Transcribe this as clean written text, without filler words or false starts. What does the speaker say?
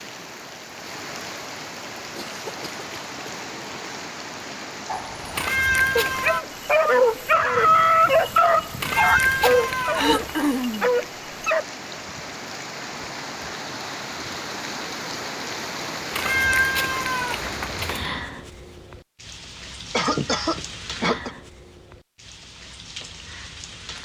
(no speech)